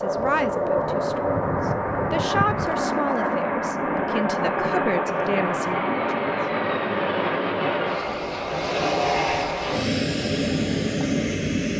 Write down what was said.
does rise above 2 stories. The shops are small affairs, akin to the cupboards of Damascene mansions.